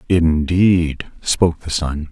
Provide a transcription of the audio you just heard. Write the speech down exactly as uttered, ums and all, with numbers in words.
"Indeed," spoke the son.